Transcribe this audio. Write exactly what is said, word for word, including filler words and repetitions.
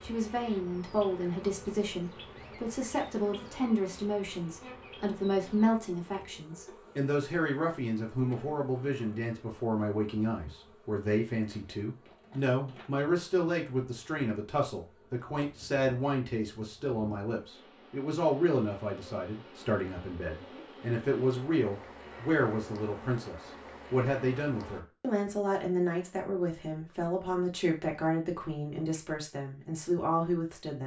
She was vain and bold in her disposition, but susceptible of the tenderest emotions and of the most melting affections. And those hairy ruffians of whom a horrible vision danced before my waking eyes, were they fancied too? No, my wrist still ached with the strain of the tussle, the quaint, sad wine taste was still on my lips. It was all real enough, I decided, starting up in bed. And if it was real, where was the little princess? What had they done with her? Lancelot and the knights that were with him fell upon the troop that guarded the queen, and dispersed them, and slew all who withstood them.